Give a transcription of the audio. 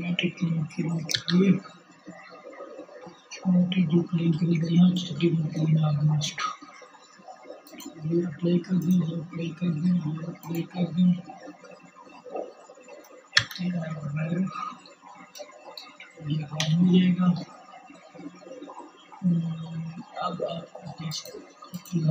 छोटी जो प्ले करी गई है छोटी प्ले ऑलमोस्ट ये प्ले कर दें प्ले कर दें प्ले कर दें ये काम हो जाएगा। अब आपको